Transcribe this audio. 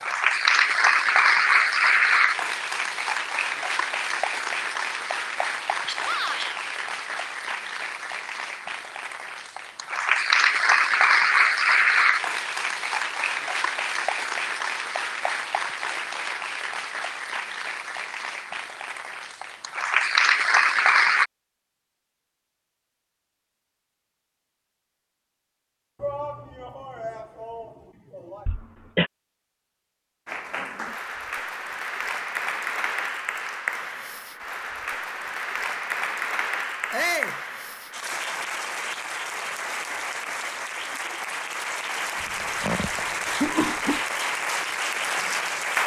Hey!